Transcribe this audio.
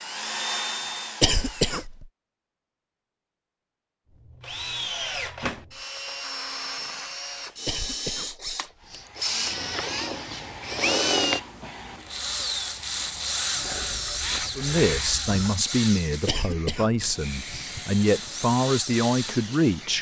From this, they must be near the polar basin, and yet far as the eye could reach